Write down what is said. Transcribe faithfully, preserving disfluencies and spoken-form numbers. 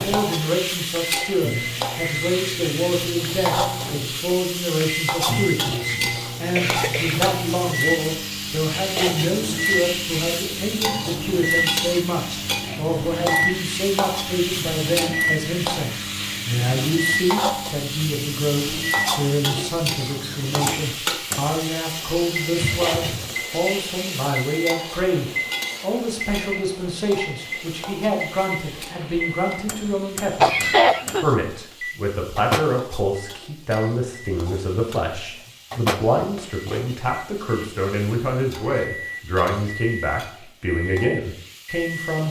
All generations are secure, and great is the war in death with four generations of securities. And in that long war, there have been no steward who has able to secure them so much, or who has been so much hated by them as himself. Now you see, said he of the grove, hearing the son's exclamation, I have called this one also by way of praise. All the special dispensations which he had granted had been granted to Roman Catholics. Hermit, with the pleasure of pulse, keep down the stings of the flesh. The blind stripling tapped the curbstone and went on his way. Drawing his cane back, feeling again. Came from